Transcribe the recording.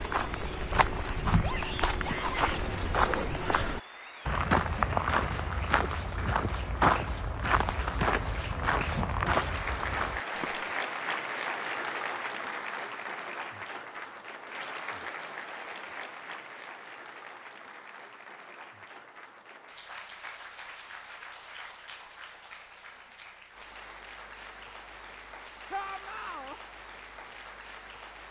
Come on.